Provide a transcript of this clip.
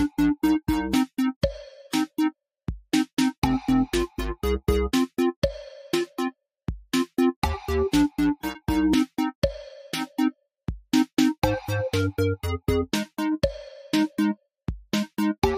(no speech)